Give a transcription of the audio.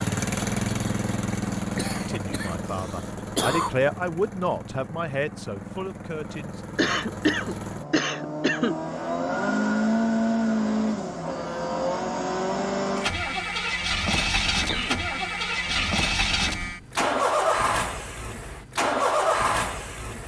continued my father. I declare I would not have my head so full of curtains.